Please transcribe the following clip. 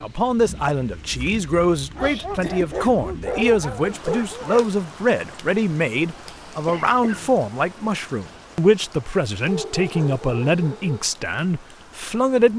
Upon this island of cheese grows great plenty of corn, the ears of which produce loaves of bread, ready-made, of a round form like mushroom, which the president, taking up a leaden inkstand, flung at it